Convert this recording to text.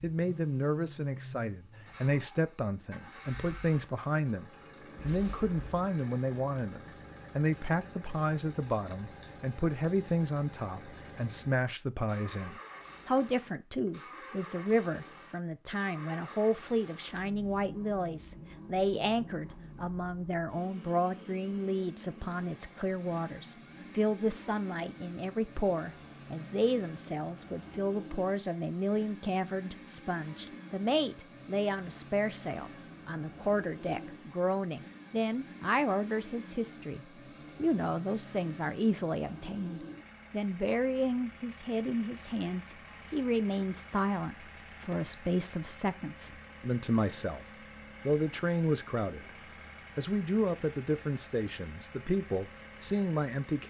It made them nervous and excited, and they stepped on things and put things behind them, and then couldn't find them when they wanted them. And they packed the pies at the bottom and put heavy things on top and smashed the pies in. How different, too, was the river from the time when a whole fleet of shining white lilies lay anchored among their own broad green leaves upon its clear waters, filled with sunlight in every pore, as they themselves would fill the pores of a million-caverned sponge. The mate lay on a spare sail on the quarter-deck, groaning. Then I ordered his history. You know, those things are easily obtained. Then, burying his head in his hands, he remained silent for a space of seconds. Then to myself, though the train was crowded. As we drew up at the different stations, the people, seeing my empty